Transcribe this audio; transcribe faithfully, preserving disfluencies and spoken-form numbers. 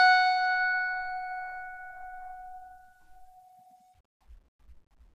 (no speech)